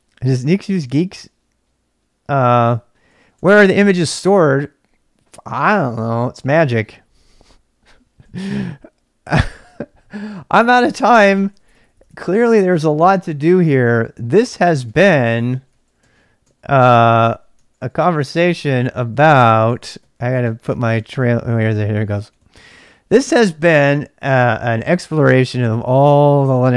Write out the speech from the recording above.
Is Nixus Geeks? Where are the images stored? I don't know. It's magic. I'm out of time. Clearly, there's a lot to do here. This has been a conversation about... I gotta put my trail... Oh, here it goes. This has been an exploration of all the